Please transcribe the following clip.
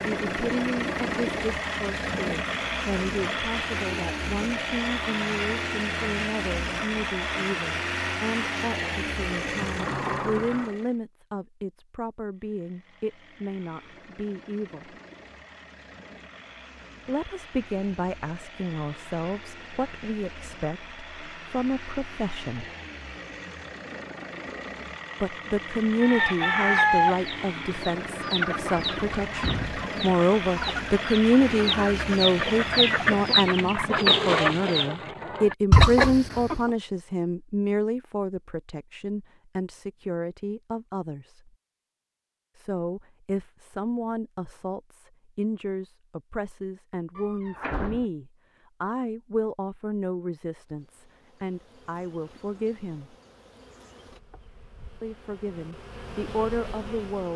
The epitome of this discourse is that it is possible that one thing in relation to another may be evil, and at the same time, within the limits of its proper being, it may not be evil. Let us begin by asking ourselves what we expect from a profession. But the community has the right of defense and of self-protection. Moreover, the community has no hatred nor animosity for the murderer. It imprisons or punishes him merely for the protection and security of others. So, if someone assaults, injures, oppresses, and wounds me, I will offer no resistance, and I will forgive him. Forgiven, the order of the world